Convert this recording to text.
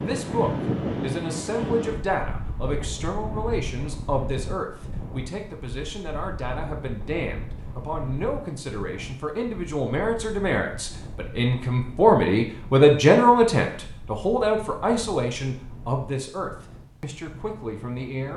This book is an assemblage of data of external relations of this Earth. We take the position that our data have been damned upon no consideration for individual merits or demerits, but in conformity with a general attempt to hold out for isolation of this Earth. Mr. Quickly from the air.